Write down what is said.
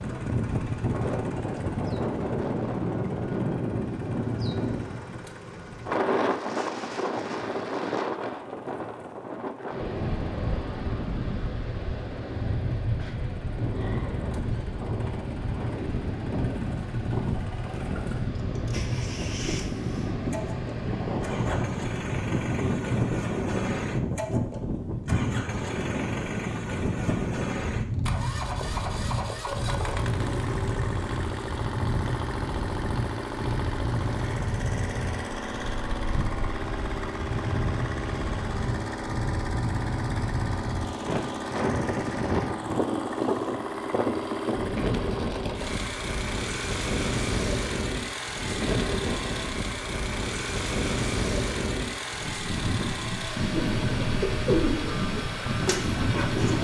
(no speech)